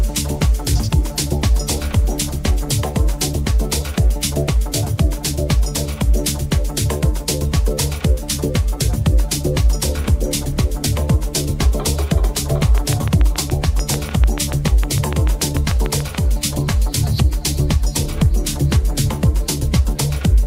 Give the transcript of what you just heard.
(no speech)